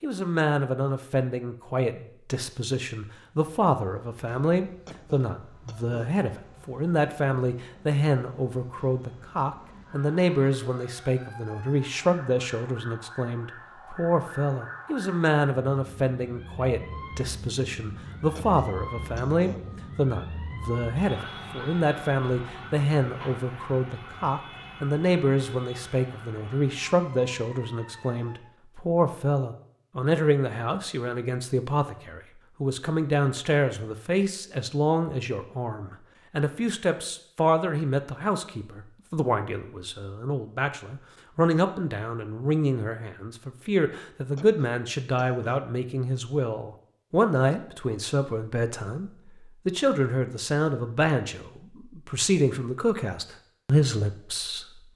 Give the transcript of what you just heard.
He was a man of an unoffending, quiet disposition, the father of a family, though not the head of it, for in that family the hen overcrowed the cock, and the neighbors, when they spake of the notary, shrugged their shoulders and exclaimed, "Poor fellow!" He was a man of an unoffending, quiet disposition, the father of a family, though not the head of it, for in that family the hen overcrowed the cock, and the neighbors, when they spake of the notary, shrugged their shoulders and exclaimed, "Poor fellow!" On entering the house, he ran against the apothecary, who was coming downstairs with a face as long as your arm, and a few steps farther he met the housekeeper, for the wine dealer was an old bachelor, running up and down and wringing her hands for fear that the good man should die without making his will. One night, between supper and bedtime, the children heard the sound of a banjo proceeding from the cookhouse. His lips